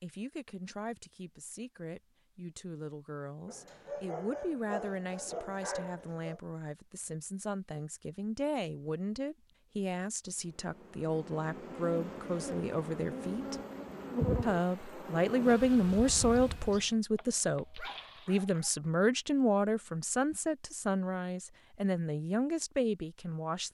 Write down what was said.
If you could contrive to keep a secret, you two little girls, it would be rather a nice surprise to have the lamp arrive at the Simpsons on Thanksgiving Day, wouldn't it? He asked as he tucked the old lap robe cozily over their feet. Pub, lightly rubbing the more soiled portions with the soap. Leave them submerged in water from sunset to sunrise, and then the youngest baby can wash